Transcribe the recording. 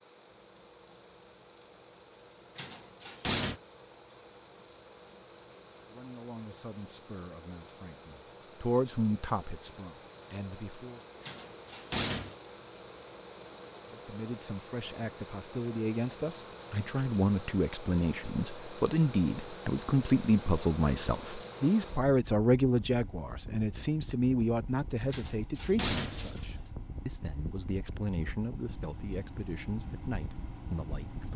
Running along the southern spur of Mount Franklin, towards whom Top had sprung, and before committed some fresh act of hostility against us? I tried 1 or 2 explanations, but indeed, I was completely puzzled myself. These pirates are regular jaguars, and it seems to me we ought not to hesitate to treat them as such. This then was the explanation of the stealthy expeditions at night, in the light